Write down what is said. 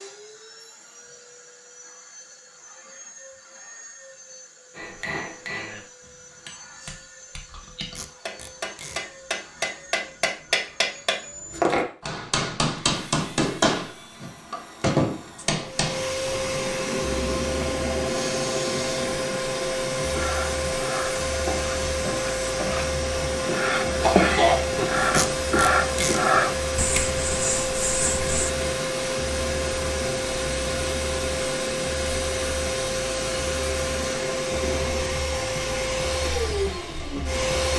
(no speech)